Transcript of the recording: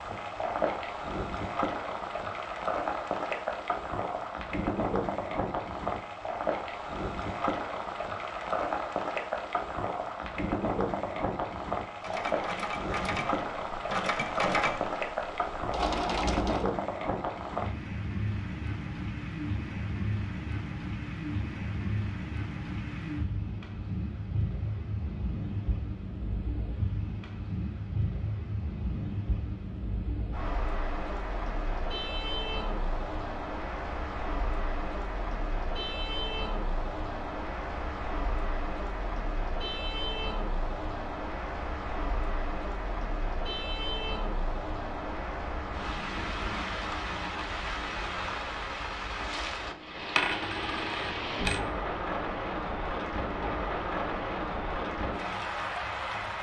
(no speech)